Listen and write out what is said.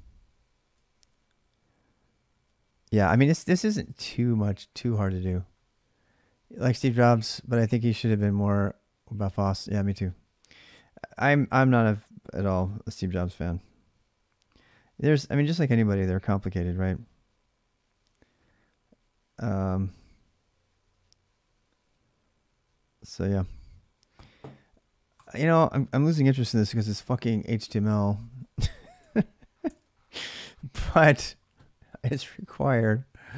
Yeah, I mean, this isn't too hard to do. Like Steve Jobs, but I think he should have been more about Foss. Yeah, me too. I'm not at all a Steve Jobs fan. I mean, just like anybody, they're complicated, right? So yeah. You know, I'm losing interest in this because it's fucking HTML. But it's required.